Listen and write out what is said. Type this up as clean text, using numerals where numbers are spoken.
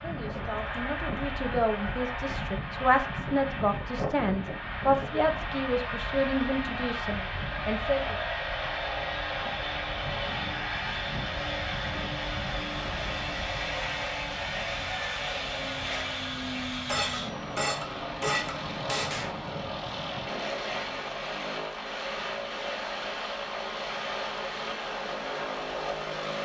Police staff did not agree to go in his district to ask Snetkov to stand, while Sviatsky was persuading him to do so, and said